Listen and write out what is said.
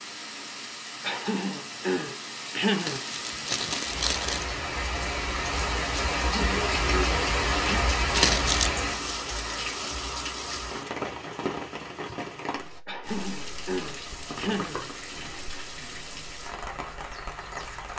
(no speech)